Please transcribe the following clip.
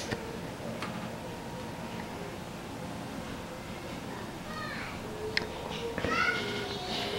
(no speech)